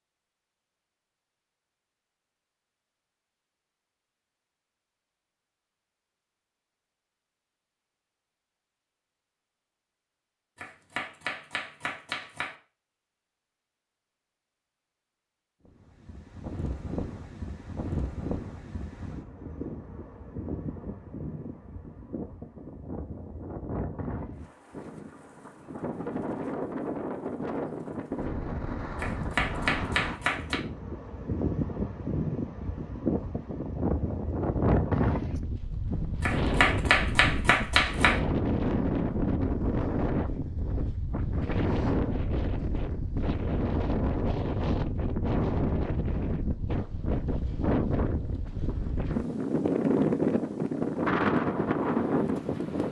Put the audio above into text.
(no speech)